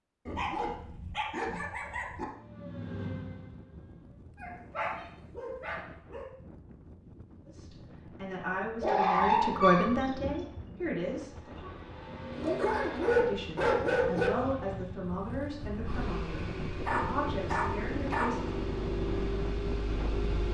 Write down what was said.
And then I was getting married to Gräuben that day. Here it is. Conditions, as well as the thermometers and the chronometer. Objects here in your face